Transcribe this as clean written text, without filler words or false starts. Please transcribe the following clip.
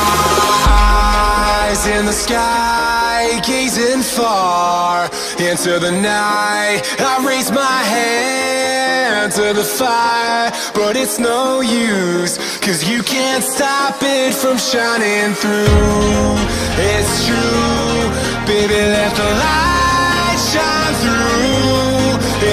Eyes in the sky, gazing far into the night. I raise my hand to the fire, but it's no use, 'cause you can't stop it from shining through. It's true, baby, let the light shine through.